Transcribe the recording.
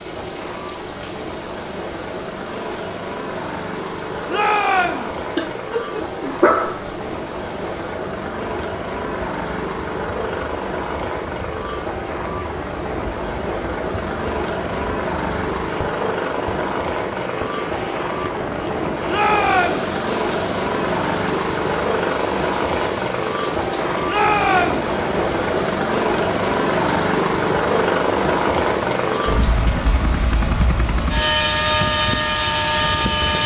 (no speech)